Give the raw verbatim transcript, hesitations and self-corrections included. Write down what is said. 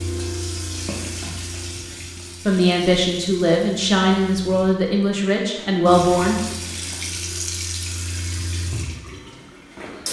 From the ambition to live and shine in this world of the English rich and well-born,